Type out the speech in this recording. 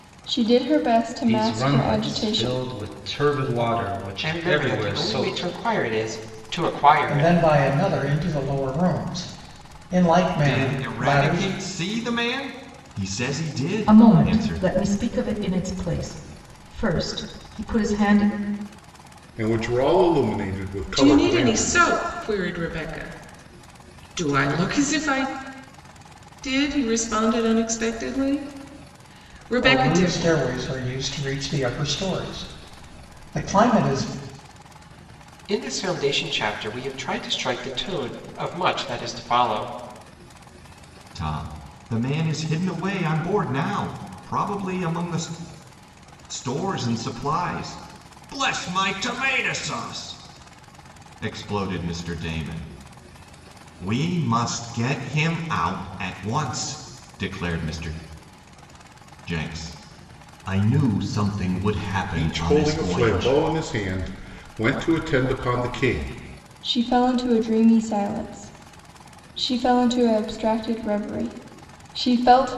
She did her best to mask her agitation. Filled with turbid water, which everywhere soaked. The only way to acquire it is to acquire it. And then by another into the lower rooms. In like manner, did Eradicate see the man? He says he did. A moment. Let me speak of it in its place. First, he put his hand in... And which were all illuminated with color. Do you need any soap? Queried Rebecca. Do I look as if I did? He responded unexpectedly. Rebecca did. Stairways are used to reach the upper stories. The climate is... In this foundation chapter, we have tried to strike the tone of much that is to follow. Tom, the man is hidden away on board now, probably among the stores and supplies. Bless my tomato sauce! Exploded Mr. Damon. We must get him out at once, declared Mr. Jenks. I knew something would happen. Each holding a flambeau in his hand, went to attend upon the king. She fell into a dreamy silence. She fell into an abstracted reverie. She felt